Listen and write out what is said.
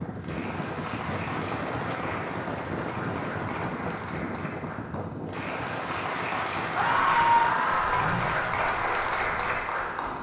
(no speech)